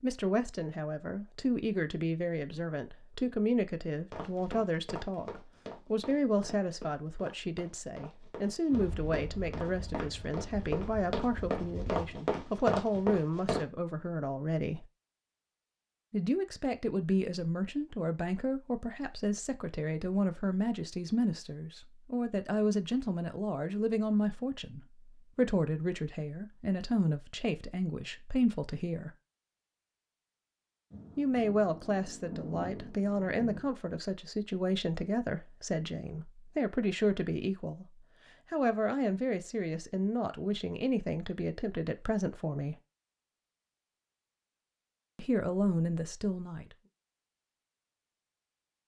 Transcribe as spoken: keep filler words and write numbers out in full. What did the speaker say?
Mister Weston, however, too eager to be very observant, too communicative to want others to talk, was very well satisfied with what she did say, and soon moved away to make the rest of his friends happy by a partial communication of what the whole room must have overheard already. "Did you expect it would be as a merchant or a banker, or perhaps as secretary to one of Her Majesty's ministers, or that I was a gentleman at large living on my fortune?" retorted Richard Hare, in a tone of chafed anguish, painful to hear. "You may well class the delight, the honor, and the comfort of such a situation together," said Jane. "They are pretty sure to be equal. However, I am very serious in not wishing anything to be attempted at present for me." Here alone in the still night,